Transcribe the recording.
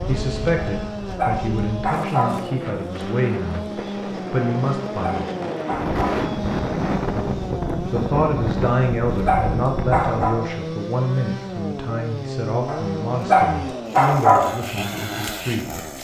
He suspected that he would intentionally keep out of his way now, but he must fight. The thought of his dying elder had not left Alyosha for 1 minute from the time he set off from the monastery to listening into the street.